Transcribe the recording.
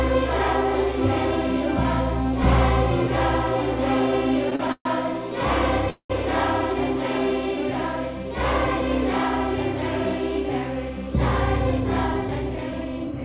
(no speech)